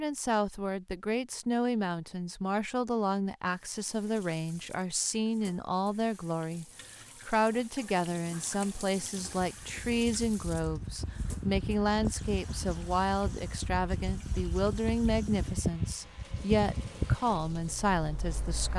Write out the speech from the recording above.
and southward, the great snowy mountains, marshaled along the axis of the range, are seen in all their glory, crowded together in some places like trees in groves, making landscapes of wild, extravagant, bewildering magnificence, yet calm and silent as the sky.